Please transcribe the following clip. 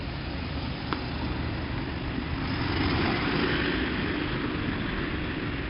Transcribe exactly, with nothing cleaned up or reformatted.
(no speech)